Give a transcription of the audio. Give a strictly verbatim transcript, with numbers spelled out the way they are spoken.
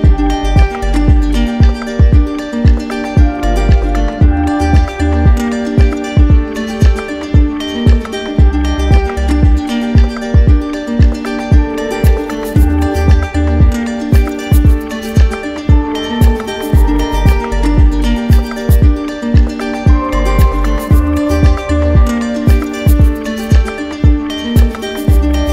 (no speech)